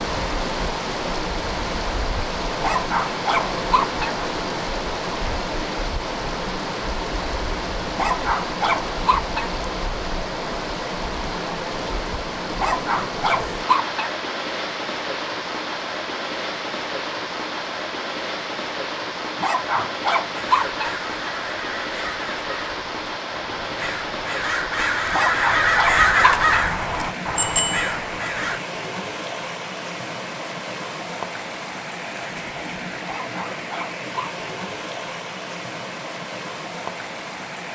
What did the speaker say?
(no speech)